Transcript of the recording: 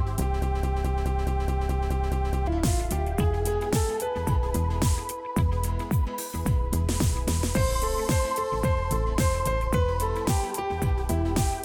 (no speech)